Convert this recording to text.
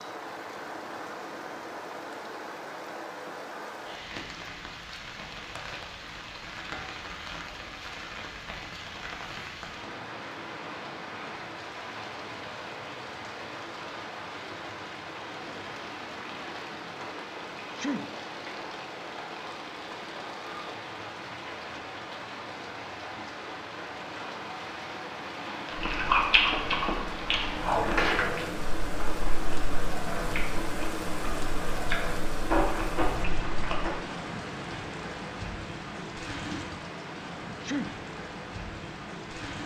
(no speech)